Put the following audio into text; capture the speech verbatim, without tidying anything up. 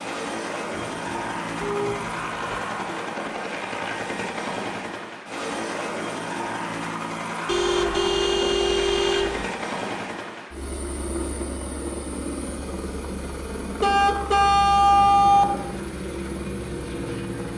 (no speech)